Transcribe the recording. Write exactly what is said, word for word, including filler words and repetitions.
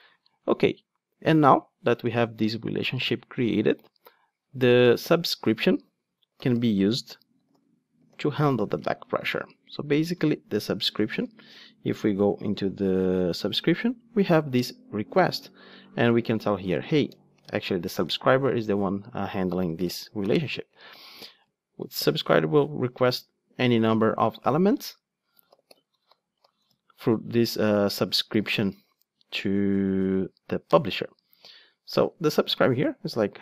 Okay, and now that we have this relationship created, the subscription can be used to handle the back pressure. So basically the subscription, if we go into the subscription, we have this request, and we can tell here, hey, actually the subscriber is the one uh, handling this relationship. Subscriber will request any number of elements through this uh, subscription to the publisher. So the subscriber here is like